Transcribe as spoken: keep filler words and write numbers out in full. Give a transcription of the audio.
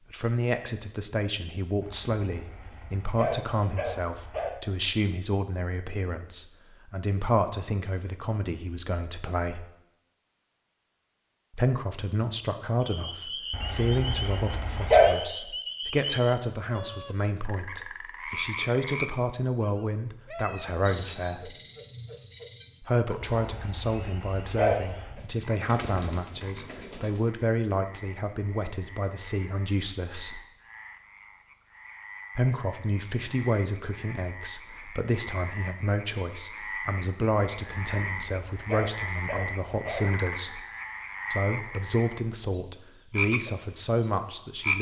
but from the exit of the station he walked slowly, in part to calm himself, to assume his ordinary appearance, and in part to think over the comedy he was going to play. Pencroft had not struck hard enough, fearing to rub off the phosphorus. To get her out of the house was the main point. If she chose to depart in a whirlwind, that was her own affair. Herbert tried to console him by observing that if they had found the matches, they would very likely have been wetted by the sea and useless. Pencroft knew fifty ways of cooking eggs, but this time he had no choice, and was obliged to content himself with roasting them under the hot cinders. So, absorbed in thought, Louise suffered so much that she